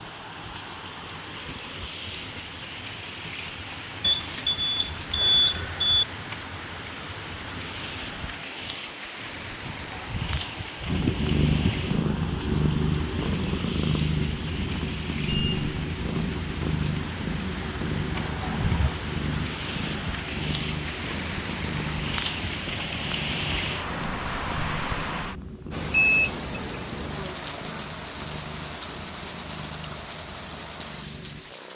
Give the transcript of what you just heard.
(no speech)